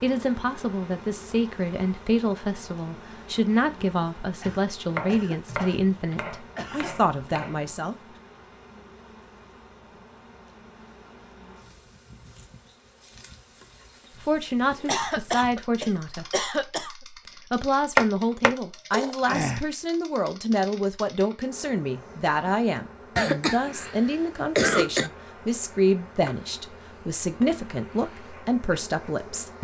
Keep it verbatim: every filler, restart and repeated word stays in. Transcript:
It is impossible that this sacred and fatal festival should not give off a celestial radiance to the infinite. I thought of that myself. Fortunatus beside Fortunata. Applause from the whole table. I'm the last person in the world to meddle with what don't concern me. That I am. And thus, ending the conversation, Miss Greeb vanished, with significant look and pursed up lips.